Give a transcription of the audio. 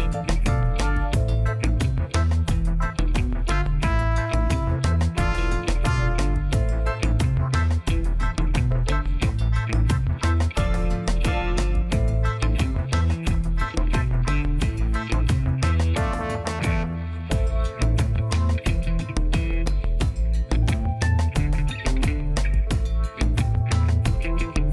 (no speech)